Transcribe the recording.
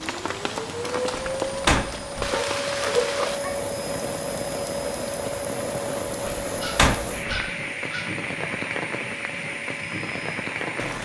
(no speech)